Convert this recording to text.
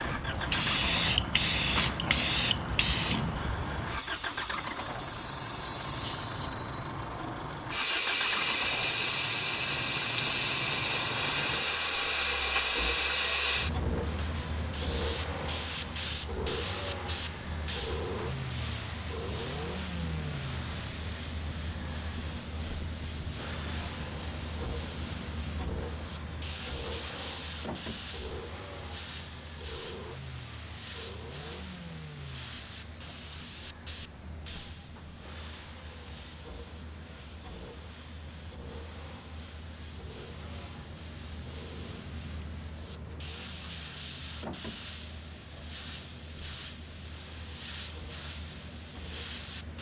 (no speech)